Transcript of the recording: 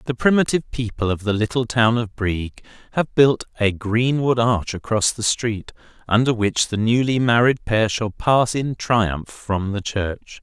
The primitive people of the little town of Brieg have built a greenwood arch across the street, under which the newly married pair shall pass in triumph from the church.